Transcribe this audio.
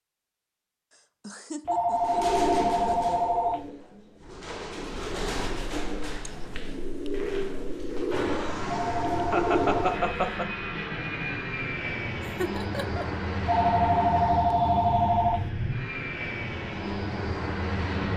(no speech)